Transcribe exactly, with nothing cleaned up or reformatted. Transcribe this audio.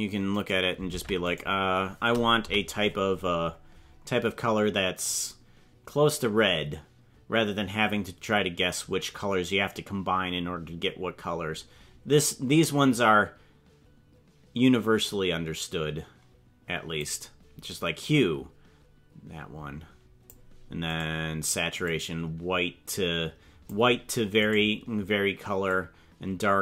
You can look at it and just be like, uh, I want a type of uh, type of color that's close to red, rather than having to try to guess which colors you have to combine in order to get what colors. This these ones are universally understood, at least. Just like hue, that one, and then saturation, white to white to very very color, and dark